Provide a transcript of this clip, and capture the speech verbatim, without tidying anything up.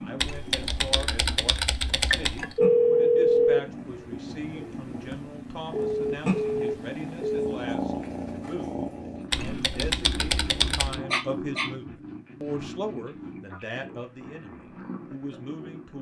I went as far as Washington City, where a dispatch was received from General Thomas announcing his readiness at last to move and designating the time of his movement, or slower than that of the enemy, who was moving